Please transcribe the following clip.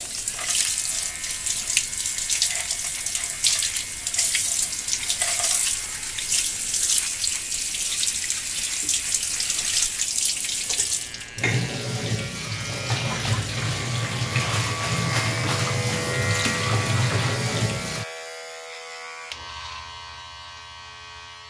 (no speech)